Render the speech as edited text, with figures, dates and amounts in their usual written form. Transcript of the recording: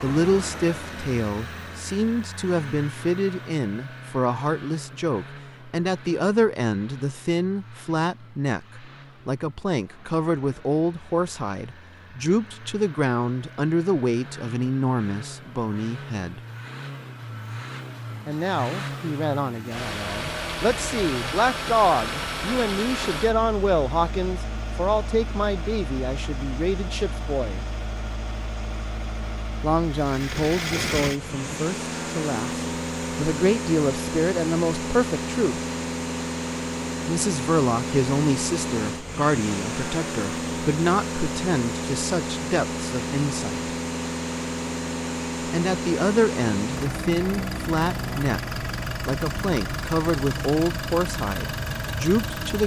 The little stiff tail seemed to have been fitted in for a heartless joke, and at the other end the thin, flat neck, like a plank covered with old horsehide, drooped to the ground under the weight of an enormous, bony head. And now, he ran on again. Let's see, Black Dog, you and me should get on well, Hawkins, for I'll take my Davy I should be rated ship's boy. Long John told the story from first to last, with a great deal of spirit and the most perfect truth. Mrs. Verloc, his only sister, guardian, and protector, could not pretend to such depths of insight. And at the other end, the thin, flat neck, like a plank covered with old horsehide, drooped to the